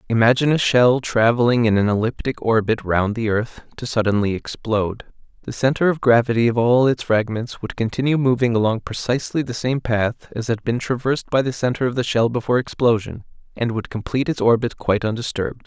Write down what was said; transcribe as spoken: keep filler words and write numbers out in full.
Imagine a shell traveling in an elliptic orbit round the Earth to suddenly explode. The center of gravity of all its fragments would continue moving along precisely the same path as had been traversed by the center of the shell before explosion, and would complete its orbit quite undisturbed.